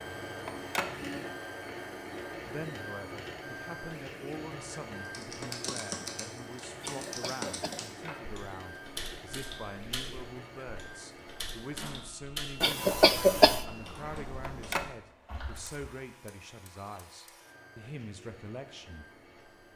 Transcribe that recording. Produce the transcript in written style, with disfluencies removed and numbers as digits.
Then, however, it happened that all on a sudden he became aware that he was flopped around and tilted around, as if by innumerable birds, the whizzing of so many wings, and the crowding around his head was so great that he shut his eyes. To him his recollection